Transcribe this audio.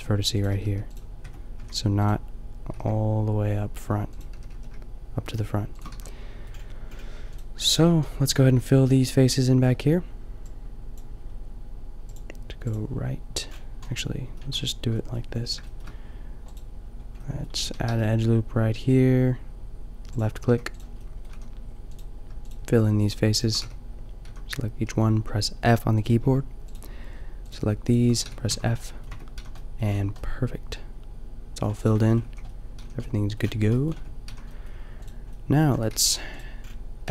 vertice right here. So not all the way up to the front. So let's go ahead and fill these faces in back here. To go right. Actually, let's just do it like this. Let's add an edge loop right here. Left click. Fill in these faces. Select each one, press F on the keyboard. Select these, press F, and perfect. It's all filled in. Everything's good to go. Now let's